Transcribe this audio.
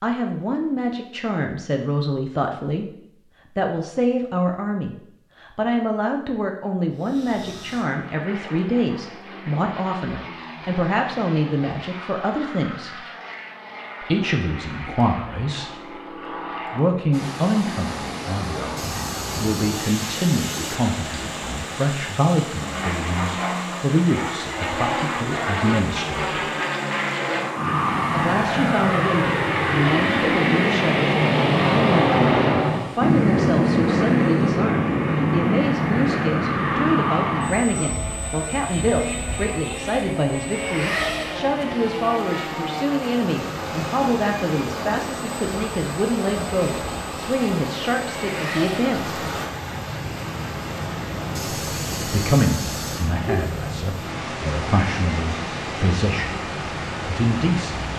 "I have one magic charm," said Rosalie thoughtfully, "that will save our army. But I am allowed to work only one magic charm every 3 days, not oftener, and perhaps I'll need the magic for other things." Each of these inquiries, working unencumbered by will, will be continually contemplated on fresh valid conclusions for the use of the practical administrator. At last you found a window, united with a blue shutter. Finding themselves so suddenly disarmed, the amazed Blueskins turned about and ran again, while Captain Bill, greatly excited by his victory, shouted to his followers to pursue the enemy and hobbled after them as fast as he could make his wooden legs go, swinging his sharp stick as he advanced. Becoming a hairdresser, or a fashionable position, but indecent